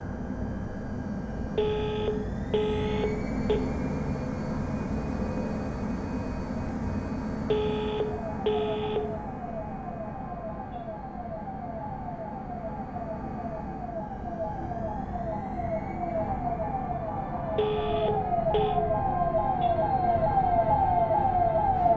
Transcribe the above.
(no speech)